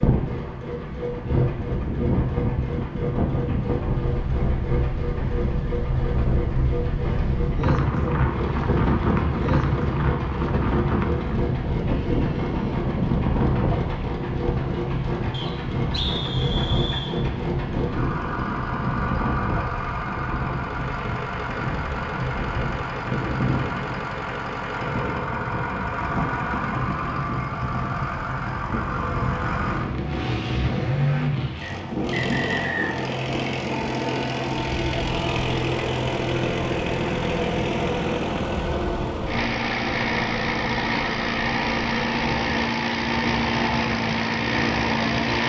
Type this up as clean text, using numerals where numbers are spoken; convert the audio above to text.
(no speech)